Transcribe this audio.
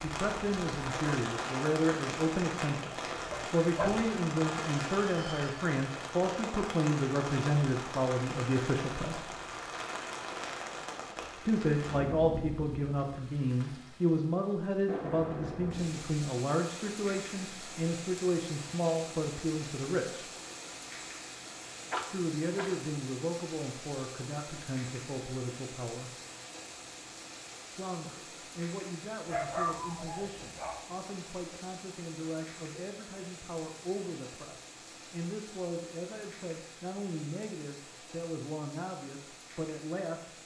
He crept into his interiors, or rather his open attention. While Victorian England and Third Empire France falsely proclaimed the representative quality of the official press. Stupid, like all people given up to being, he was muddle-headed about the distinction between a large circulation and a circulation small but appealing to the rich. True, the editor being revocable and poor could not pretend to full political power. Stronger, and what you got was a sort of imposition, often quite conscious and direct, of advertising power over the press. And this was, as I have said, not only negative, that was long and obvious, but at last